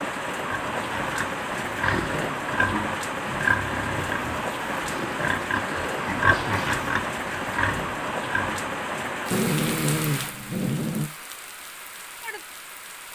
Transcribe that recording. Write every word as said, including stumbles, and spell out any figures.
(no speech)